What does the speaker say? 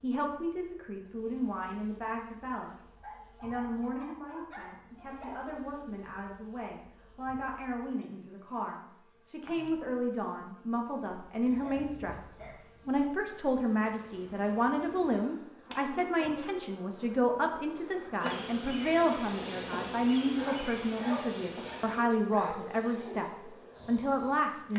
He helped me to secrete food and wine in the bags of ballast, and on the morning of my ascent, he kept the other workmen out of the way while I got Arowhena into the car. She came with early dawn, muffled up and in her maid's dress. When I first told Her Majesty that I wanted a balloon, I said my intention was to go up into the sky and prevail upon the air god by means of a personal interview, or highly wrought at every step, until at last